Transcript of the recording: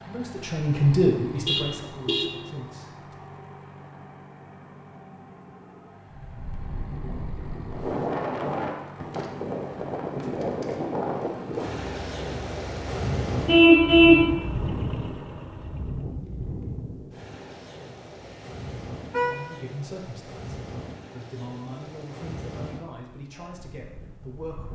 Most that training can do is to brace up all these sort of things. Given the circumstance, there's demand on things that don't rise, but he tries to get the work